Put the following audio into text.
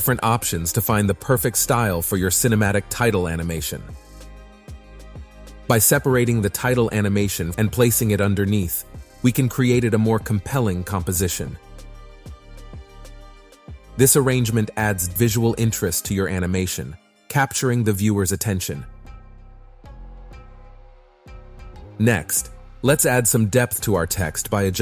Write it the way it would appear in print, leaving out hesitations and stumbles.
different options to find the perfect style for your cinematic title animation. By separating the title animation and placing it underneath, we can create a more compelling composition. This arrangement adds visual interest to your animation, capturing the viewer's attention. Next, let's add some depth to our text by adjusting